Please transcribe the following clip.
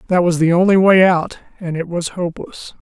That was the only way out, and it was hopeless.